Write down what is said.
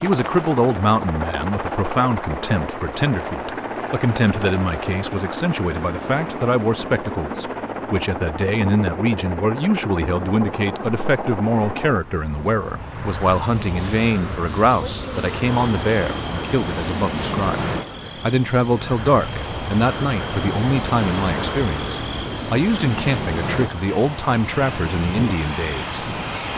He was a crippled old mountain man with a profound contempt for tenderfeet, a contempt that in my case was accentuated by the fact that I wore spectacles, which at that day and in that region were usually held to indicate a defective moral character in the wearer. It was while hunting in vain for a grouse that I came on the bear and killed it as above described. I then traveled till dark, and that night, for the only time in my experience, I used in camping a trick of the old-time trappers in the Indian days.